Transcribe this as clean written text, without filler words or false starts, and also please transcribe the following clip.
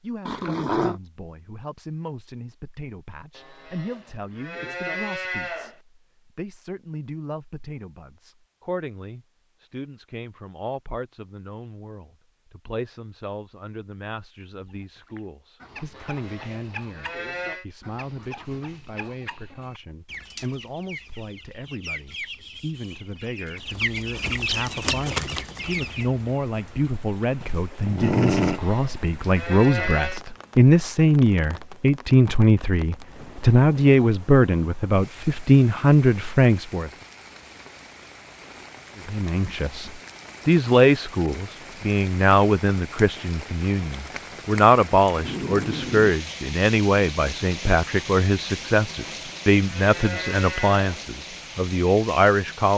You ask about Tom's boy who helps him most in his potato patch, and he'll tell you it's the grosbeaks. They certainly do love potato bugs. Accordingly, students came from all parts of the known world to place themselves under the masters of these schools. His cunning began here. He smiled habitually by way of precaution, and was almost polite to everybody, even to the beggar to whom he refused half a farthing. He looked no more like beautiful Redcoat than did Mrs. Grosbeak like Rosebreast. In this same year, 1823, Thénardier was burdened with about 1,500 francs worth. It made him anxious. These lay schools, being now within the Christian communion, were not abolished or discouraged in any way by St. Patrick or his successors. The methods and appliances of the old Irish college